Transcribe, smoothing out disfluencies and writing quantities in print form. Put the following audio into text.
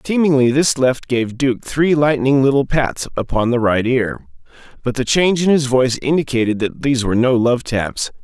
Teemingly, this left gave Duke 3 lightning little pats upon the right ear. But the change in his voice indicated that these were no love taps.